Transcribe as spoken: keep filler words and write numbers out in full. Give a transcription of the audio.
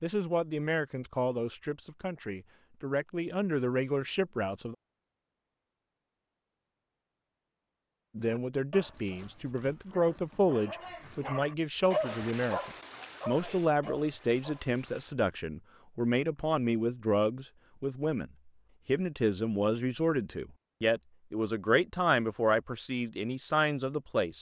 This is what the Americans call those strips of country directly under the regular ship routes of them with their disc beams to prevent the growth of foliage which might give shelter to the Americans. Most elaborately staged attempts at seduction were made upon me with drugs, with women. Hypnotism was resorted to. Yet it was a great time before I perceived any signs of the place.